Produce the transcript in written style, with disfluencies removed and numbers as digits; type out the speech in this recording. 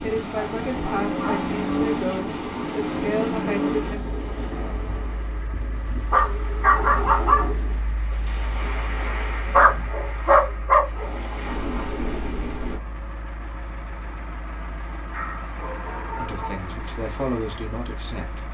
It is 500 pounds and easily go. It scaled a height with things which their followers do not accept.